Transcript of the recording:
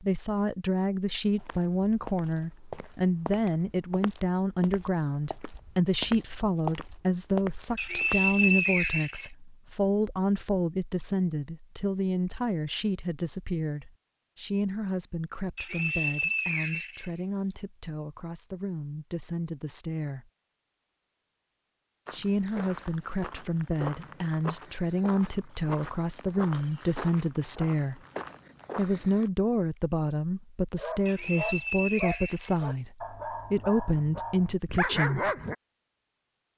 They saw it drag the sheet by one corner, and then it went down underground, and the sheet followed as though sucked down in a vortex. Fold on fold it descended till the entire sheet had disappeared. She and her husband crept from bed and, treading on tiptoe across the room, descended the stair. She and her husband crept from bed and, treading on tiptoe across the room, descended the stair. There was no door at the bottom, but the staircase was boarded up at the side. It opened into the kitchen.